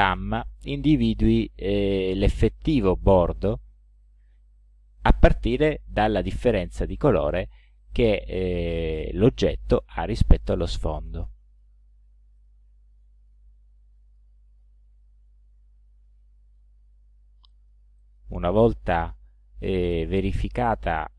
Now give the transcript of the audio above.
RAM individui l'effettivo bordo a partire dalla differenza di colore che l'oggetto ha rispetto allo sfondo. Una volta verificata